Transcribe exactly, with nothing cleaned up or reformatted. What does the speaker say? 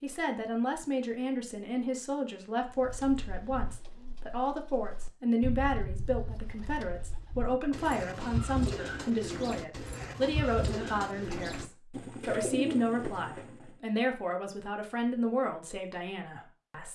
He said that unless Major Anderson and his soldiers left Fort Sumter at once, that all the forts and the new batteries built by the Confederates would open fire upon Sumter and destroy it. Lydia wrote to her father in Paris, but received no reply, and therefore was without a friend in the world save Diana.